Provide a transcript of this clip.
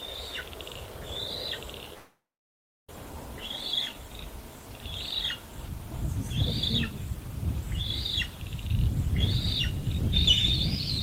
(no speech)